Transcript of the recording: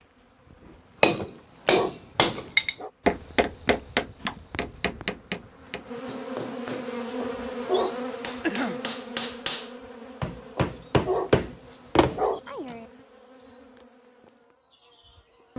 (no speech)